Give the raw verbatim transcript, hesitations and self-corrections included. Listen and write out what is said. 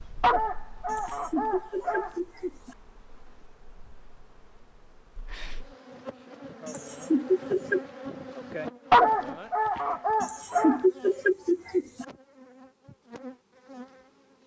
Okay. Alright.